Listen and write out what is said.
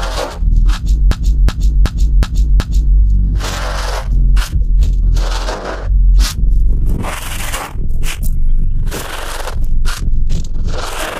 (no speech)